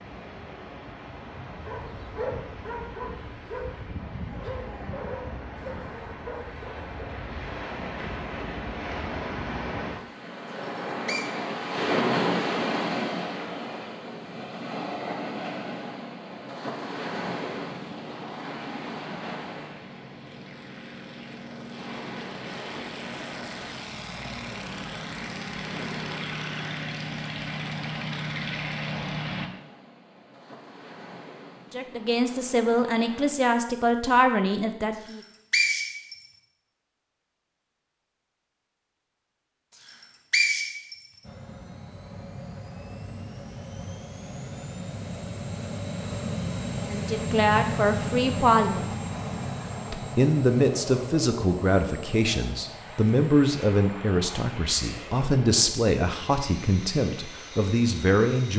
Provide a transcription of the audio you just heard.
Against the civil and ecclesiastical tyranny of that period. And declared for a free parliament. In the midst of physical gratifications, the members of an aristocracy often display a haughty contempt of these very enjoyments.